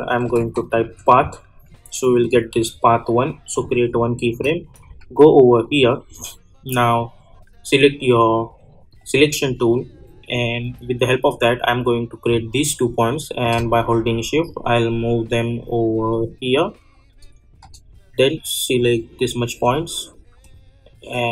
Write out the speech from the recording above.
I'm going to type path, so we'll get this path 1. So create one keyframe, go over here. Now select your selection tool, and with the help of that I'm going to create these 2 points, and by holding shift I'll move them over here. Then select this much points and